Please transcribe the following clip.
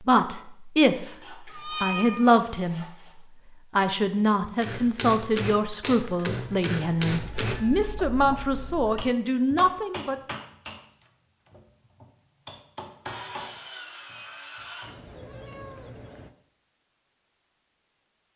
But if I had loved him, I should not have consulted your scruples, Lady Henry. Mr. Montresor can do nothing but...